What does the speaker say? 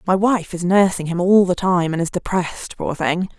My wife is nursing him all the time and is depressed, poor thing.